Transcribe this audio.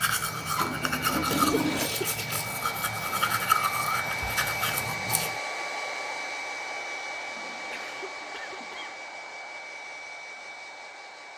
(no speech)